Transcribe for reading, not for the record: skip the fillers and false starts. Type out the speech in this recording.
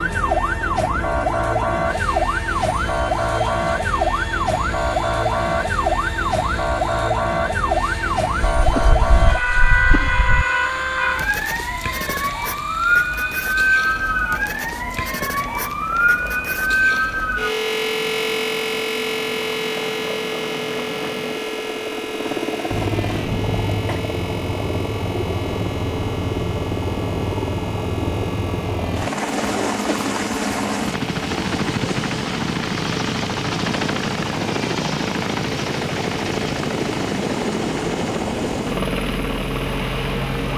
(no speech)